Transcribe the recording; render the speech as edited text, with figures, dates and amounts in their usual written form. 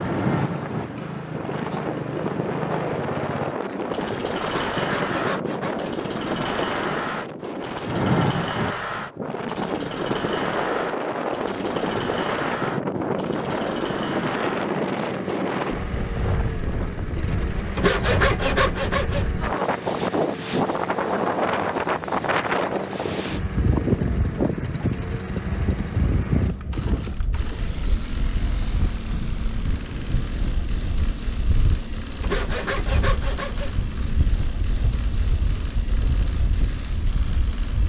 (no speech)